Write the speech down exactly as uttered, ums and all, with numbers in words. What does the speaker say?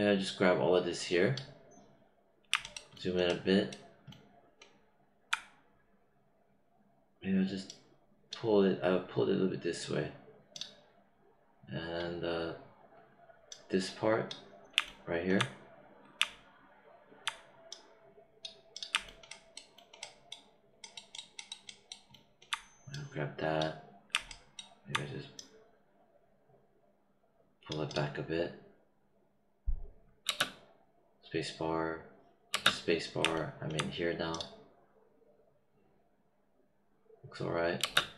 And I just grab all of this here. Zoom in a bit. Maybe I'll just pull it, I'll pull it a little bit this way. And uh, this part right here. I'll grab that. Maybe I just pull it back a bit. Spacebar, spacebar. I'm in here now. Looks alright.